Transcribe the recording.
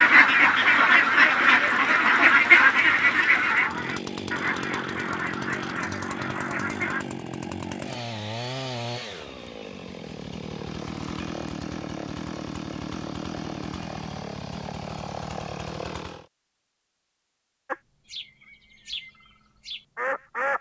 (no speech)